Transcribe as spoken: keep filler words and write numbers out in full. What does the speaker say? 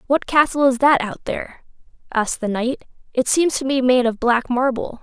"What castle is that out there?" asked the knight. "It seems to be made of black marble."